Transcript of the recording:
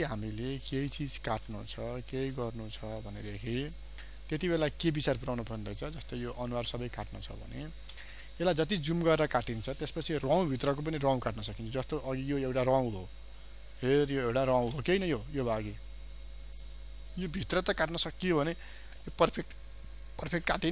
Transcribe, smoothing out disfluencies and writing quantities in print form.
हामीले केही चीज काट्नु छ केही गर्नु छ भनेदेखि त्यति बेला के विचार पुर्याउनु पर्ने रहेछ जस्तै यो अनुहार सबै काट्नु छ भने यसलाई जति जुम गरेर काटिन्छ त्यसपछि रौँ भित्रको पनि रौँ काट्न सकिन्छ जस्तो अघि यो एउटा रौँ हो फेरि यो एउटा रौँ हो केही न यो भागी यो भित्र त काट्न सकियो भने यो पर्फेक्ट काटिन